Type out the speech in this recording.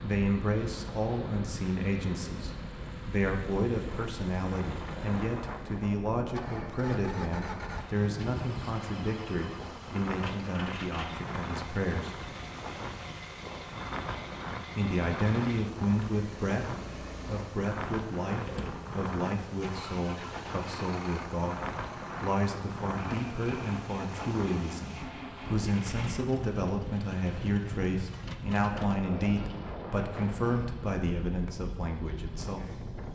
They embrace all unseen agencies. They are void of personality, and yet, to the illogical, primitive man, there is nothing contradictory in making them the object of his prayers. In the identity of wind with breath, of breath with life, of life with soul, of soul with God, lies the far deeper and far truer reason, whose insensible development I have here traced, in outline indeed, but confirmed by the evidence of language itself.